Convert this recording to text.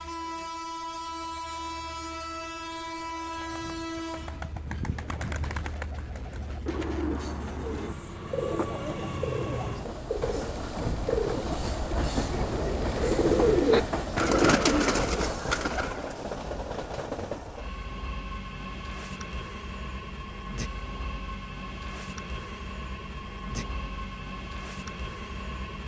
(no speech)